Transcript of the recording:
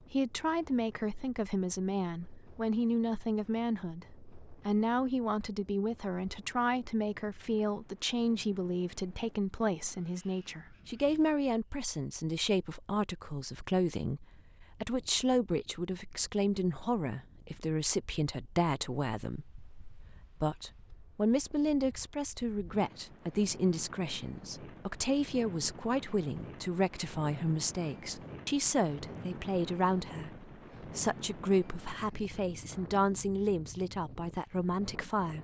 He had tried to make her think of him as a man when he knew nothing of manhood, and now he wanted to be with her and to try to make her feel the change he believed had taken place in his nature. She gave Marianne presents in the shape of articles of clothing, at which Slowbridge would have exclaimed in horror if the recipient had dared to wear them. But when Miss Belinda expressed her regret at these indiscretions, Octavia was quite willing to rectify her mistakes. She sewed, they played around her. Such a group of happy faces and dancing limbs lit up by that romantic fire.